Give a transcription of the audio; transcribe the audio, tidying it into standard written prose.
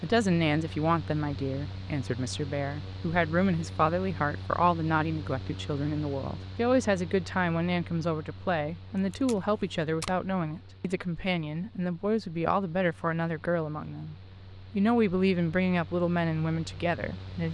"A dozen Nans if you want them, my dear," answered Mr. Bear, who had room in his fatherly heart for all the naughty, neglected children in the world. "He always has a good time when Nan comes over to play, and the two will help each other without knowing it. He's a companion, and the boys would be all the better for another girl among them. You know we believe in bringing up little men and women together, and